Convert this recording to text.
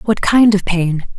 What kind of pain?